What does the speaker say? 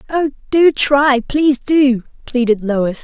"Oh, do try, please do," pleaded Lois.